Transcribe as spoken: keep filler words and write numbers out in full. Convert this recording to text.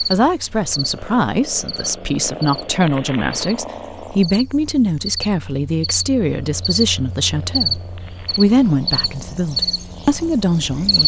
As I expressed some surprise at this piece of nocturnal gymnastics, he begged me to notice carefully the exterior disposition of the chateau. We then went back into the building. Passing the donjon, we